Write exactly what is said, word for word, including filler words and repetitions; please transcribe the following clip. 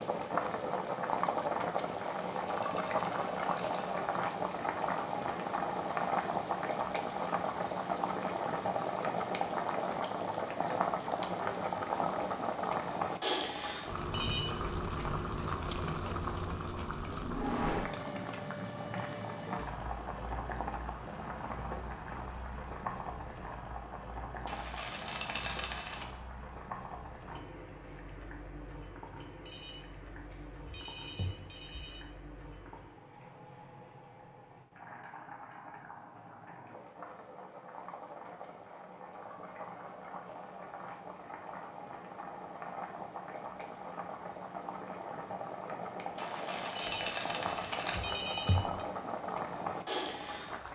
(no speech)